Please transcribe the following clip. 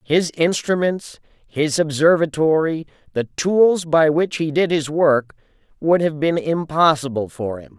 his instruments, his observatory, the tools by which he did his work would have been impossible for him.